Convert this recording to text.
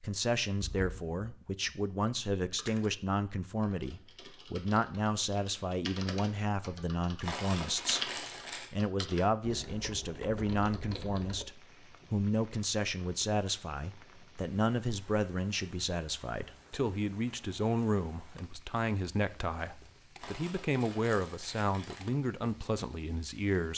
Concessions, therefore, which would once have extinguished nonconformity, would not now satisfy even 1/2 of the nonconformists, and it was the obvious interest of every nonconformist, whom no concession would satisfy, that none of his brethren should be satisfied. Till he had reached his own room and was tying his necktie, that he became aware of a sound that lingered unpleasantly in his ears.